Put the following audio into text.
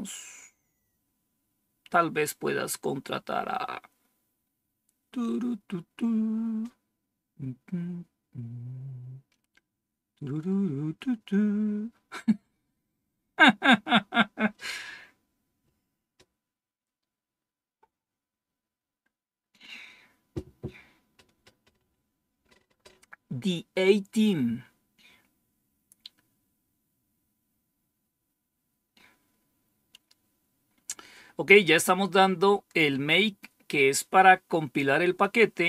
Tal vez puedas contratar a... The A-Team. Ok, ya estamos dando el make, que es para compilar el paquete.